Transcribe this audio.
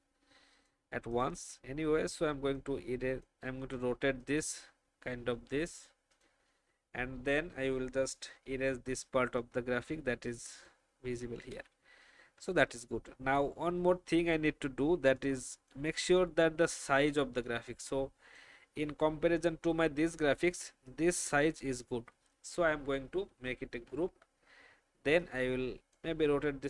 at once anyway. So I'm going to rotate this kind of this, and then I will just erase this part of the graphic that is visible here. So that is good. Now one more thing I need to do, that is make sure that the size of the graphics, so in comparison to my this graphics, this size is good. So I am going to make it a group, then I will maybe rotate this